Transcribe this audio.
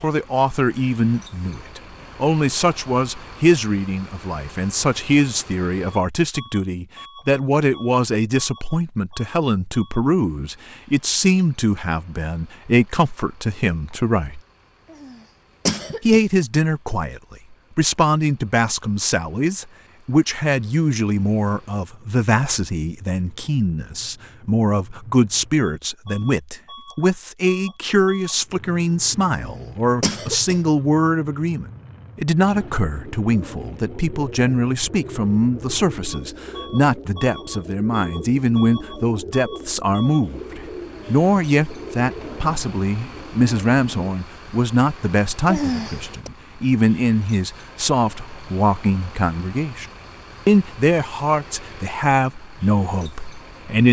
for the author even knew it. Only such was his reading of life, and such his theory of artistic duty, that what it was a disappointment to Helen to peruse, it seemed to have been a comfort to him to write. He ate his dinner quietly, responding to Bascom's sallies, which had usually more of vivacity than keenness, more of good spirits than wit, with a curious flickering smile or a single word of agreement. It did not occur to Wingfold that people generally speak from the surfaces, not the depths of their minds, even when those depths are moved, nor yet that possibly Mrs. Ramshorn was not the best type of a Christian, even in his soft walking congregation. In their hearts they have no hope,